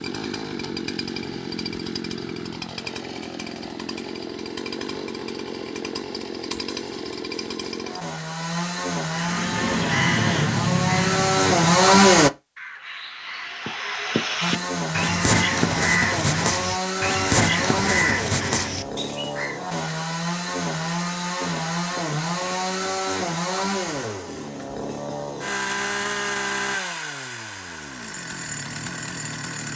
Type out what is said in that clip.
(no speech)